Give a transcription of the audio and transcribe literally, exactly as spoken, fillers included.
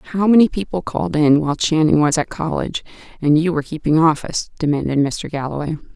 "How many people called in while Channing was at college, and you were keeping office?" demanded Mister Galloway.